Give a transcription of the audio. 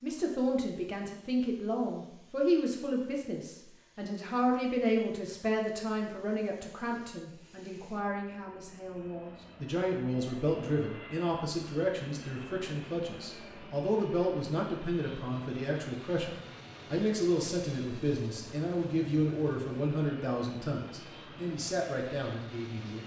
Mr. Thornton began to think it long, for he was full of business, and had hardly been able to spare the time for running up to Crampton and inquiring how Miss Hale was. The giant wheels were belt-driven in opposite directions through friction clutches. Although the belt was not depended upon for the actual crushing, I mix a little sentiment with business, and I will give you an order for 100,000 tons. And he sat right down and gave me the order.